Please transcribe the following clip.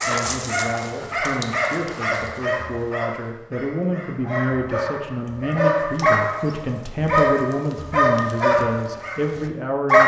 Mrs. Rattle, turning fiercely to the first floor lodger, "that a woman could be married to such an unmanly creature, which can tamper with a woman's feelings as it does, every hour in the